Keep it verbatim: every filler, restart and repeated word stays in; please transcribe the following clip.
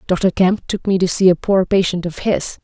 Doctor Kemp took me to see a poor patient of his.